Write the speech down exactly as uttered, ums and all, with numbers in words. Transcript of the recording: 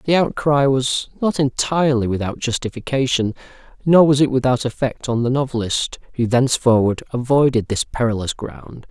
The outcry was not entirely without justification, nor was it without effect on the novelist, who thenceforward avoided this perilous ground,